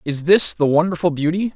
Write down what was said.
Is this the wonderful beauty?